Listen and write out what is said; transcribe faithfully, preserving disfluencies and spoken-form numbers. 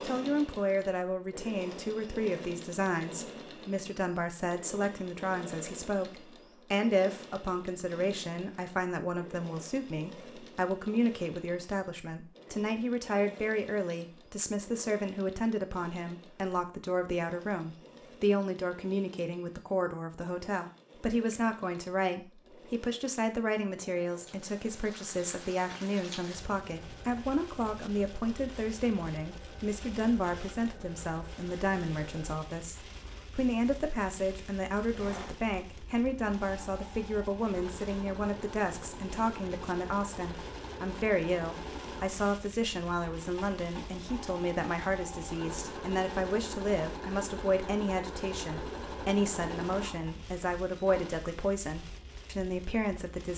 Tell your employer that I will retain two or three of these designs, Mister Dunbar said, selecting the drawings as he spoke. And if, upon consideration, I find that one of them will suit me, I will communicate with your establishment. Tonight he retired very early, dismissed the servant who attended upon him, and locked the door of the outer room, the only door communicating with the corridor of the hotel. But he was not going to write. He pushed aside the writing materials and took his purchases of the afternoon from his pocket. At one o'clock on the appointed Thursday morning, Mister Dunbar presented himself in the diamond merchant's office. Between the end of the passage and the outer doors of the bank, Henry Dunbar saw the figure of a woman sitting near one of the desks and talking to Clement Austin. "I'm very ill. I saw a physician while I was in London, and he told me that my heart is diseased, and that if I wish to live, I must avoid any agitation, any sudden emotion, as I would avoid a deadly poison." And the appearance of the